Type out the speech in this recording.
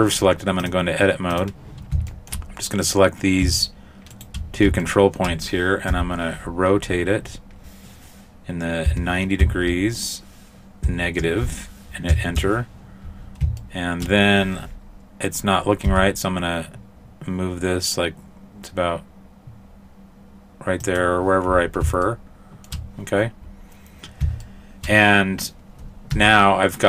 selected, I'm going to go into edit mode. I'm just going to select these 2 control points here, and I'm going to rotate it in the 90 degrees negative and hit enter. And then it's not looking right, so I'm going to move this like it's about right there or wherever I prefer. Okay. And now I've got